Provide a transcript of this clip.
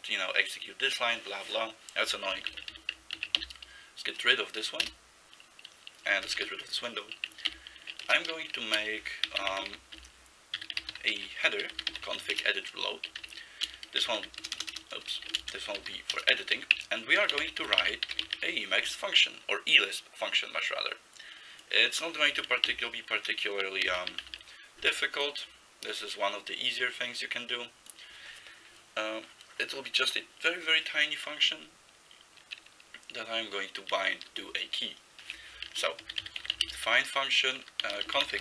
you know, execute this line, blah blah. That's annoying. Let's get rid of this one, and let's get rid of this window. I'm going to make a header, config edit reload. This one will be for editing, and we are going to write a Emacs function, or elisp function much rather. It's not going to be particularly difficult. This is one of the easier things you can do. It will be just a very, very tiny function that I'm going to bind to a key. So, define function, config